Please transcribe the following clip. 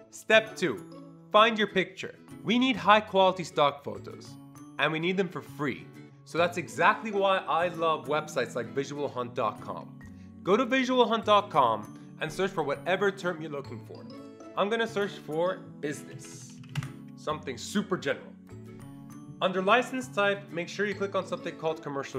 Step 2. Find your picture. We need high quality stock photos, and we need them for free. So that's exactly why I love websites like visualhunt.com. Go to visualhunt.com and search for whatever term you're looking for. I'm gonna search for business, something super general. Under license type, make sure you click on something called commercial